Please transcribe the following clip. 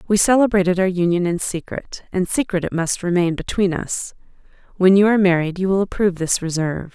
We celebrated our union in secret, and secret it must remain between us. When you are married, you will approve this reserve.